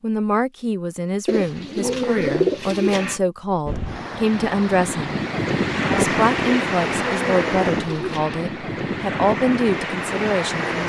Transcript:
When the Marquis was in his room, his courier, or the man so called, came to undress him. This black influx, as Lord Brotherton called it, had all been due to consideration for